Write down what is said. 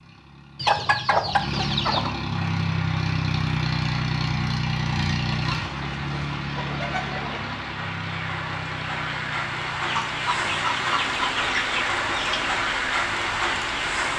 (no speech)